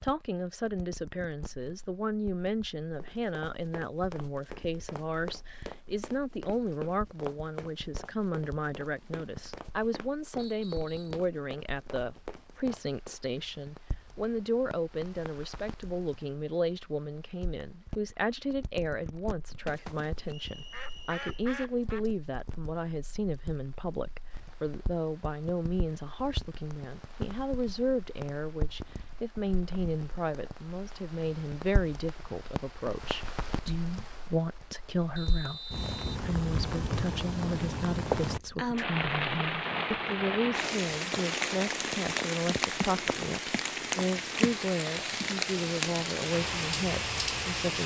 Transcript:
Talking of sudden disappearances, the one you mention of Hannah in that Leavenworth case of ours is not the only remarkable one which has come under my direct notice. I was one Sunday morning loitering at the precinct station, when the door opened and a respectable-looking middle-aged woman came in, whose agitated air at once attracted my attention. I could easily believe that from what I had seen of him in public, for though by no means a harsh-looking man, he had a reserved air which, if maintained in private, must have made him very difficult of approach. "Do you want to kill her, Ralph?" Henry whispered, touching one of his knotted fists with a trembling hand. With the released hand he had snapped the catch of an electric pocket lamp, and in its blue glare he drew the revolver away from her head, and stepping